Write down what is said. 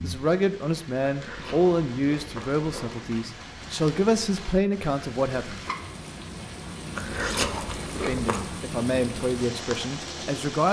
This rugged, honest man, all unused to verbal subtleties, shall give us his plain account of what happened. Bending, if I may employ the expression, as regards